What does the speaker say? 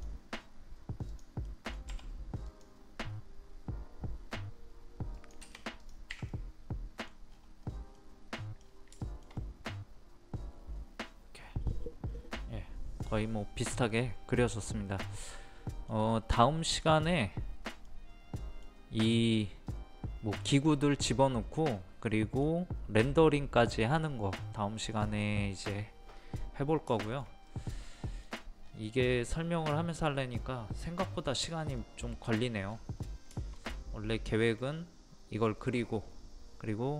거의 뭐 비슷하게 그려졌습니다. 다음 시간에 이 뭐 기구들 집어넣고 그리고 렌더링까지 하는 거 다음 시간에 이제 해볼 거고요. 이게 설명을 하면서 하려니까 생각보다 시간이 좀 걸리네요. 원래 계획은 이걸 그리고